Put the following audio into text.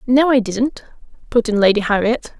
No, I didn't, put in Lady Harriet.